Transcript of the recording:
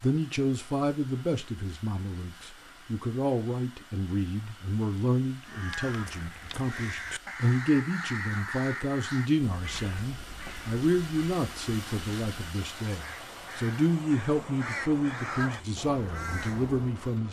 Then he chose 5 of the best of his Mamelukes, who could all write and read, and were learned, intelligent, accomplished, and he gave each of them 5,000 dinars, saying, I reared you not save for the lack of this day. So do ye help me to fully the king's desire, and deliver me from his